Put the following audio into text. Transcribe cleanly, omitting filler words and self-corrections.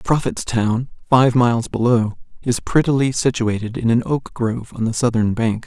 Prophetstown, 5 miles below, is prettily situated in an oak grove on the southern bank.